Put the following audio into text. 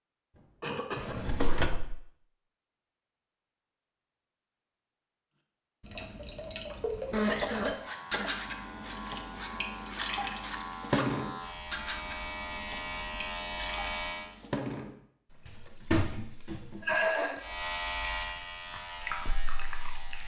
(no speech)